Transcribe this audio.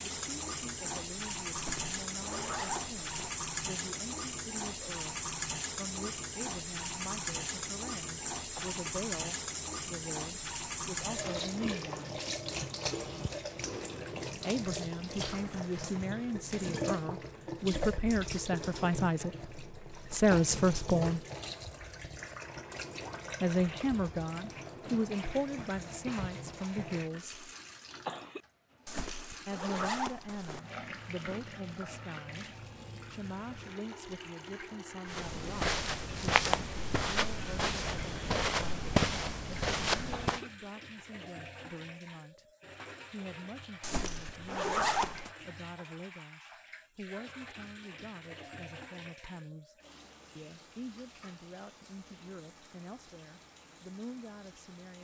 Espíritu of the New Year was the ancient city of Ur, from which Abraham migrated to Haran, where the Baal, the Lord, was also a moon god. Abraham, who came from the Sumerian city of Ur, was prepared to sacrifice Isaac, Sarah's firstborn. As a hammer god, he was imported by the Semites from the hills. As Miranda Anna, the boat of the sky, Shamash links with the Egyptian sun god Ra, who fought the darkness and death during the night. He had much in common with Marduk, a god of Lagash, who was in turn regarded as a form of Tammuz. Egypt and throughout ancient Europe and elsewhere, the moon god of Sumeria